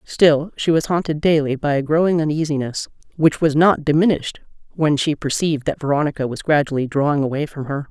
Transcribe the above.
Still, she was haunted daily by a growing uneasiness, which was not diminished when she perceived that Veronica was gradually drawing away from her.